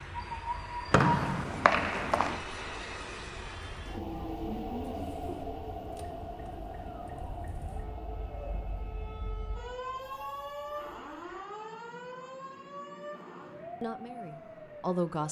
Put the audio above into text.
Not married, although gossip